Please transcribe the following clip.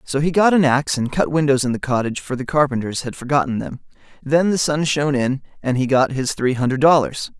So he got an axe and cut windows in the cottage, for the carpenters had forgotten them. Then the sun shone in, and he got his $300.